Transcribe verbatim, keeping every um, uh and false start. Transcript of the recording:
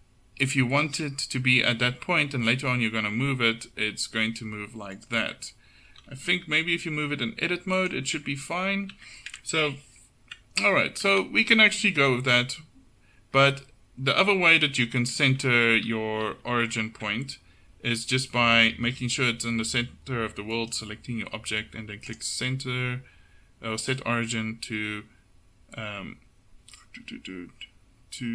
if you want it to be at that point and later on you're going to move it, it's going to move like that. I think maybe if you move it in edit mode, it should be fine. So, alright, so we can actually go with that. But the other way that you can center your origin point is just by making sure it's in the center of the world, selecting your object, and then click center, or set origin to, um, to, to, to